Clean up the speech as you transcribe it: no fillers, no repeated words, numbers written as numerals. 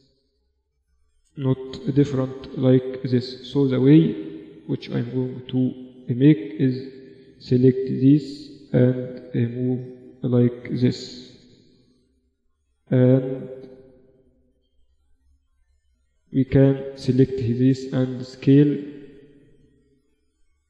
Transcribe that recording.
not different like this. So the way which I'm going to make is select this and move like this, and we can select this and scale